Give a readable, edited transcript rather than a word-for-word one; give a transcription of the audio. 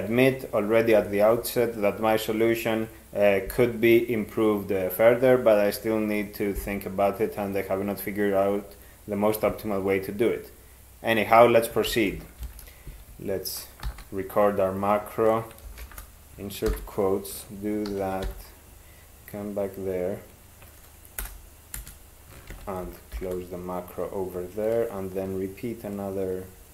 admit already at the outset that my solution could be improved further, but I still need to think about it and I have not figured out the most optimal way to do it. Anyhow, let's proceed. Let's record our macro, insert quotes, do that, come back there and close the macro over there, and then repeat another